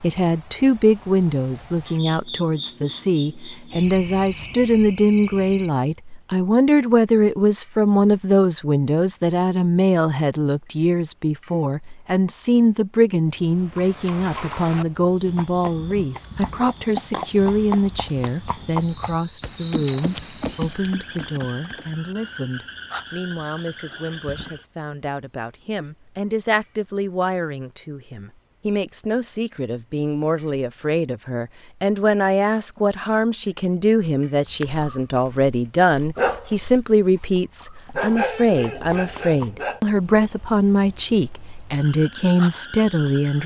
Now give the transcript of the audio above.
It had 2 big windows looking out towards the sea, and as I stood in the dim gray light, I wondered whether it was from one of those windows that Adam Mayle had looked years before and seen the brigantine breaking up upon the Golden Ball Reef. I propped her securely in the chair, then crossed the room, opened the door, and listened. Meanwhile, Mrs. Wimbush has found out about him and is actively wiring to him. He makes no secret of being mortally afraid of her, and when I ask what harm she can do him that she hasn't already done, he simply repeats, "I'm afraid, I'm afraid." Her breath upon my cheek, and it came steadily and